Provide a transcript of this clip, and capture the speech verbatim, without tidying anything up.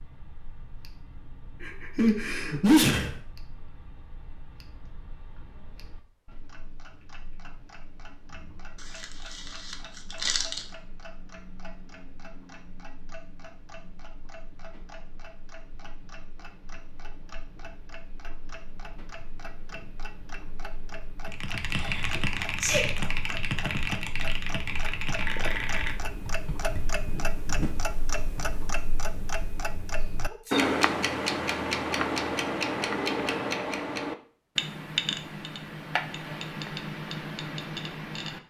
(no speech)